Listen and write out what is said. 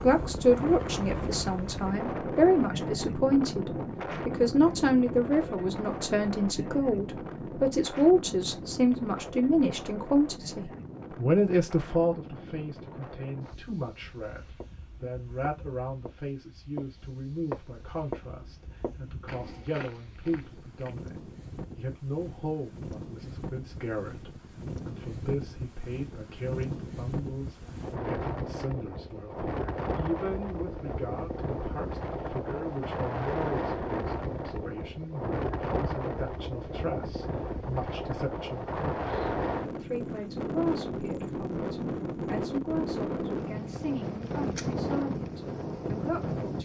Gluck stood watching it for some time, very much disappointed, because not only the river was not turned into gold, but its waters seemed much diminished in quantity. When it is the fault of the face to contain too much red, then red around the face is used to remove by contrast and to cause the yellow and blue to predominate. He had no home but Mrs. Quint's garret, and for this he paid by carrying the bundles and getting the cinders well. Even with regard to the parts of the figure which are more exposed to observation, there is a reduction of dress, much deception of course. 3 blades of grass appeared from it, and some grasshoppers began singing in the country beside it, and Gluck thought